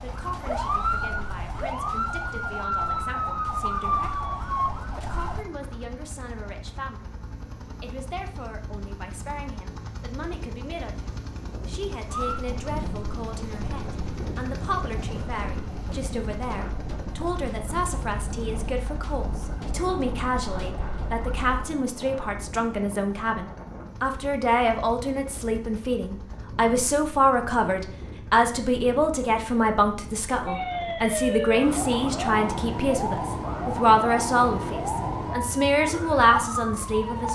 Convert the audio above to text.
The Cochrane should be forgiven by a prince vindictive beyond all example seemed impeccable. But Cochrane was the younger son of a rich family. It was therefore only by sparing him that money could be made out of him. She had taken a dreadful cold in her head, and the poplar tree fairy, just over there, told her that sassafras tea is good for colds. He told me casually that the captain was 3 parts drunk in his own cabin. After a day of alternate sleep and feeding, I was so far recovered as to be able to get from my bunk to the scuttle and see the green seas trying to keep pace with us, with rather a solemn face, and smears of molasses on the sleeve of his